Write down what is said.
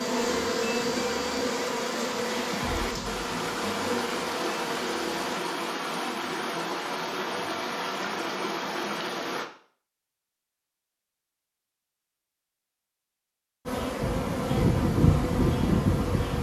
(no speech)